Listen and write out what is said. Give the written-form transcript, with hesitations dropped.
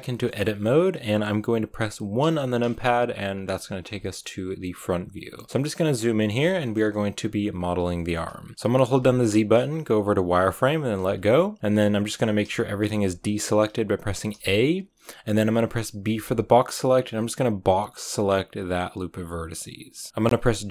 into edit mode, and I'm going to press 1 on the numpad, and that's going to take us to the front view. So I'm just going to zoom in here, and we are going to be modeling the arm. So I'm going to hold down the Z button, go over to wireframe, and then let go. And then I'm just going to make sure everything is deselected by pressing A. And then I'm going to press B for the box select, and I'm just going to box select that loop of vertices. I'm going to press